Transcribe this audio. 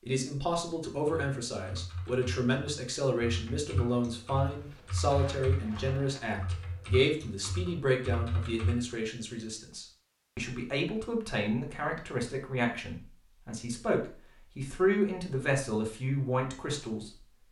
It is impossible to overemphasize what a tremendous acceleration Mr. Malone's fine, solitary, and generous act gave to the speedy breakdown of the administration's resistance. We should be able to obtain the characteristic reaction. As he spoke, he threw into the vessel a few white crystals.